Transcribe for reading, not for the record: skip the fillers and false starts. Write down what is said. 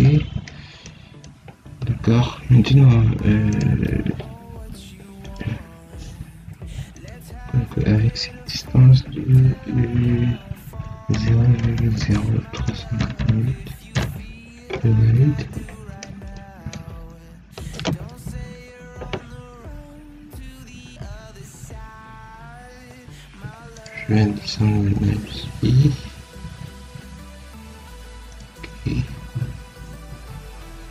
D'accord, maintenant donc avec cette distance de 0,0358 km, je vais descendre le map speed. Ok.